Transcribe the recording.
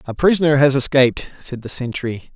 "A prisoner has escaped," said the sentry.